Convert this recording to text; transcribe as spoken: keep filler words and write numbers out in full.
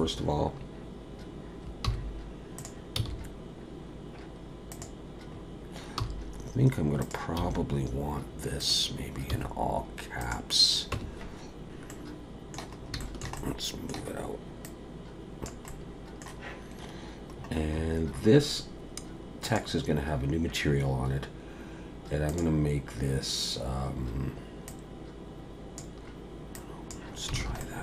first of all. I think I'm going to probably want this maybe in all caps. Let's move it out. And this text is going to have a new material on it. And I'm going to make this... Um,